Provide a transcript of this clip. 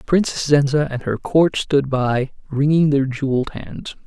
Princess Zenza and her court stood by, wringing their jeweled hands.